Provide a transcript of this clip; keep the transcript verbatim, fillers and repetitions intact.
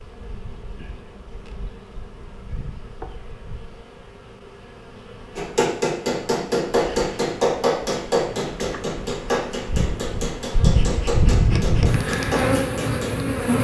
(no speech)